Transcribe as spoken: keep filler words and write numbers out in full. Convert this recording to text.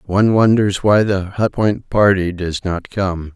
One wonders why the Hut Point party does not come.